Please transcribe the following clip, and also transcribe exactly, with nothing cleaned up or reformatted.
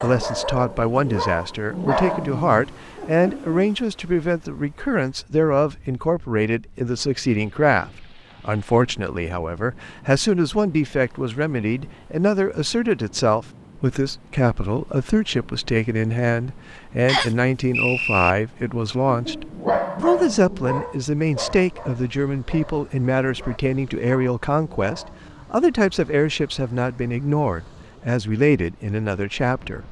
The lessons taught by one disaster were taken to heart, and arrangements to prevent the recurrence thereof incorporated in the succeeding craft. Unfortunately, however, as soon as one defect was remedied, another asserted itself. With this capital, a third ship was taken in hand, and in nineteen oh five it was launched. Though the Zeppelin is the main stake of the German people in matters pertaining to aerial conquest, other types of airships have not been ignored, as related in another chapter.